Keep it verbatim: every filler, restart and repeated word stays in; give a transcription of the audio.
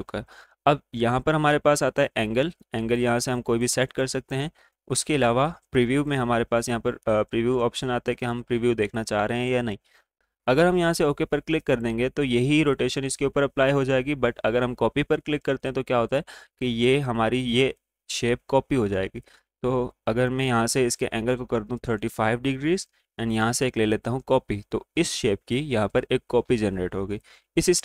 चुका है। अब यहाँ पर हमारे पास आता है एंगल, एंगल यहाँ से हम कोई भी सेट कर सकते हैं। उसके अलावा प्रीव्यू में हमारे पास यहाँ पर प्रीव्यू ऑप्शन आता है कि हम प्रीव्यू देखना चाह रहे हैं या नहीं। अगर हम यहाँ से ओके पर क्लिक कर देंगे तो यही रोटेशन इसके ऊपर अप्लाई हो जाएगी, बट अगर हम कॉपी पर क्लिक करते हैं तो क्या होता है कि ये हमारी ये शेप कॉपी हो जाएगी। तो अगर मैं यहाँ से इसके एंगल को कर दूँ थर्टी फाइव डिग्रीज एंड यहाँ से एक ले लेता हूँ कॉपी, तो इस शेप की यहाँ पर एक कॉपी जनरेट होगी। इस